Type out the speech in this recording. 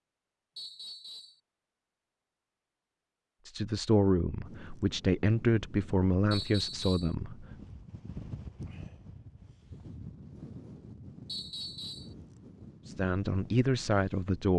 to the storeroom, which they entered before Melanthius saw them. Stand on either side of the door